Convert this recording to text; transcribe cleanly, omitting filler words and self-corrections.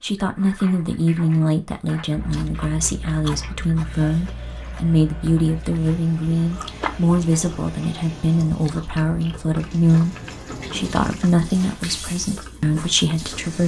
She thought nothing of the evening light that lay gently in the grassy alleys between the fern, and made the beauty of the living green more visible than it had been in the overpowering flood of noon. She thought of nothing that was present, but she had to traverse